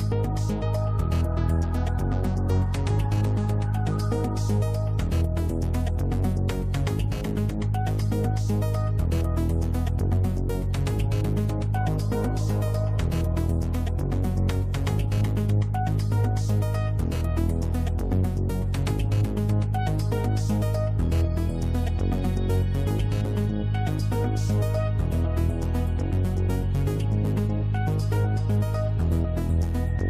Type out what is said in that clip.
(no speech)